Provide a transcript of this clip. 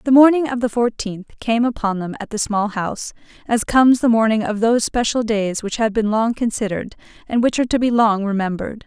The morning of the 14th came upon them at the small house, as comes the morning of those special days which have been long considered, and which are to be long remembered.